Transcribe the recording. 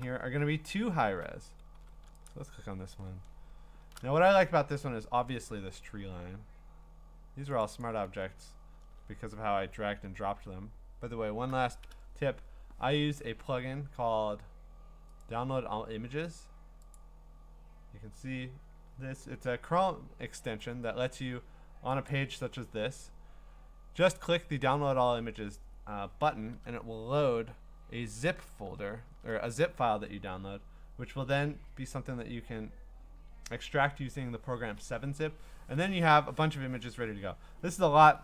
here are going to be 2 high res. So let's click on this one. Now what I like about this one is obviously this tree line. These are all smart objects because of how I dragged and dropped them. By the way, one last tip. I use a plugin called Download All Images. You can see this. It's a Chrome extension that lets you, on a page such as this, just click the Download All Images button and it will load a zip folder or a zip file that you download, which will then be something that you can extract using the program 7-zip, and then you have a bunch of images ready to go. This is a lot